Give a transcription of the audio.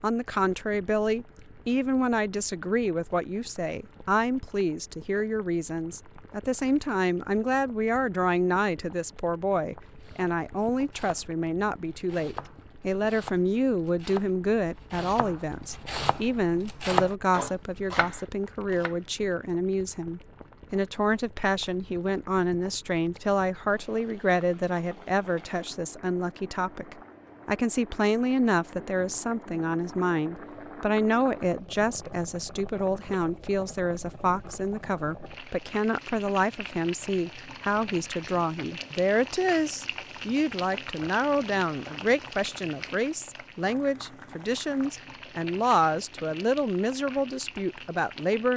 On the contrary, Billy, even when I disagree with what you say, I'm pleased to hear your reasons. At the same time, I'm glad we are drawing nigh to this poor boy, and I only trust we may not be too late. A letter from you would do him good, at all events. Even the little gossip of your gossiping career would cheer and amuse him." In a torrent of passion he went on in this strain till I heartily regretted that I had ever touched this unlucky topic. I can see plainly enough that there is something on his mind, but I know it just as a stupid old hound feels there is a fox in the cover, but cannot for the life of him see how he's to draw him. "There it is. You'd like to narrow down a great question of race, language, traditions, and laws to a little miserable dispute about labor